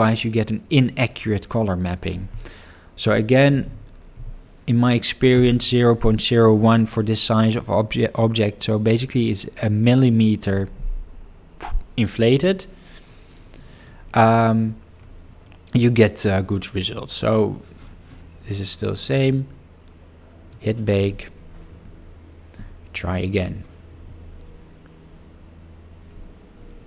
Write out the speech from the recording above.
otherwise you get an inaccurate color mapping. So again, in my experience, 0.01 for this size of object. So basically it's a millimeter inflated. You get good results. So this is still the same. Hit bake. Try again.